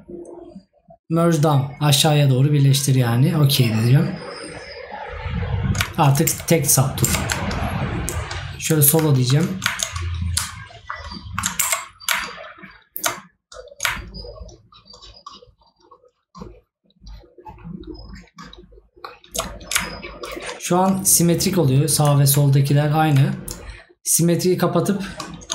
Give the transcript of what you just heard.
Merge down. Aşağıya doğru birleştir yani. Okey diyeceğim. Artık tek sap tur. Şöyle solo diyeceğim. Şu an simetrik oluyor. Sağ ve soldakiler aynı. Simetriyi kapatıp